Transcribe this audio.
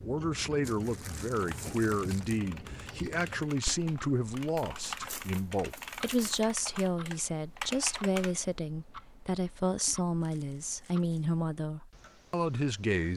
Warder Slater looked very queer indeed. He actually seemed to have lost in bulk. It was just here, he said, just where we're sitting, that I first saw my Liz. I mean, her mother. Followed his gaze